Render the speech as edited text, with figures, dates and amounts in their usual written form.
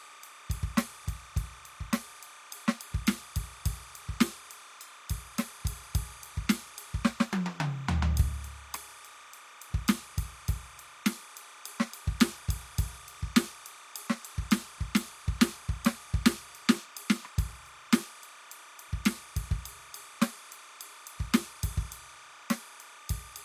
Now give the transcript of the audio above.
(no speech)